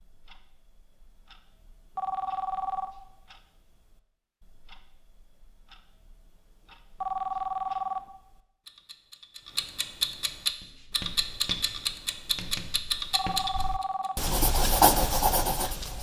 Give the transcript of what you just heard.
(no speech)